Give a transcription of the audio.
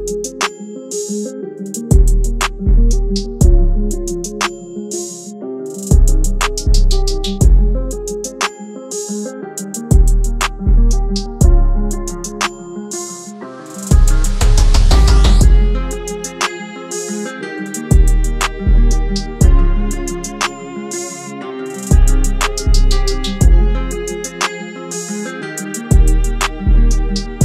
(no speech)